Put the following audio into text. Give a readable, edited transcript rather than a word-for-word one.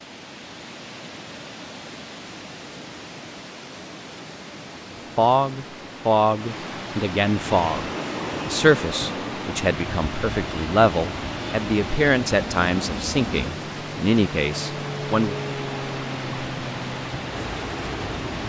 Fog, fog, and again fog. The surface, which had become perfectly level, had the appearance at times of sinking. In any case, one